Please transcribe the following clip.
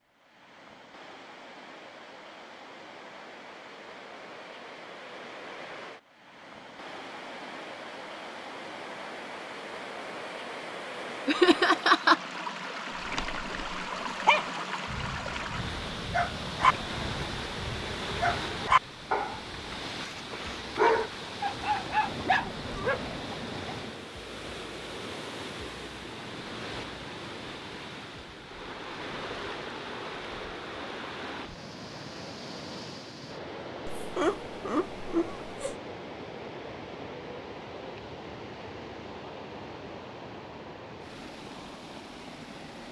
(no speech)